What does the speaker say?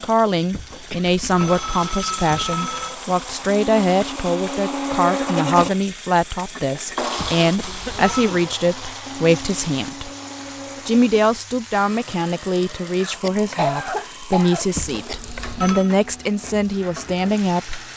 Carling, in a somewhat pompous fashion, walked straight ahead toward the carved mahogany flat-topped desk, and, as he reached it, waved his hand. Jimmie Dale stooped down mechanically to reach for his hat beneath his seat, and the next instant he was standing up,